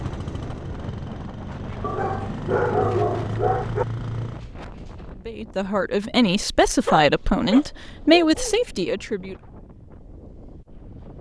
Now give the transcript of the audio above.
Invade the heart of any specified opponent may with safety attribute